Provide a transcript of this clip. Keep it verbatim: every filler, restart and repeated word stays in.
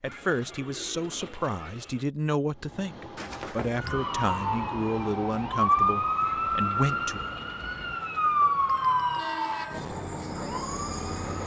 At first he was so surprised he didn't know what to think, but after a time he grew a little uncomfortable and went to it.